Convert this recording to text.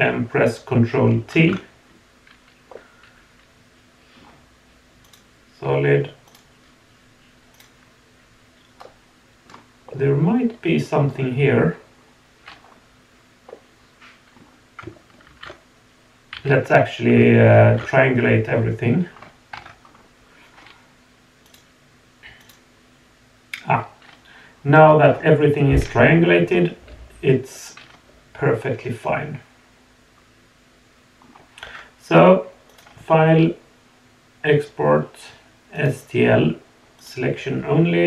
and press Ctrl T. Solid. There might be something here. Let's actually triangulate everything. Now that everything is triangulated, it's perfectly fine. So, File, Export, STL, Selection Only.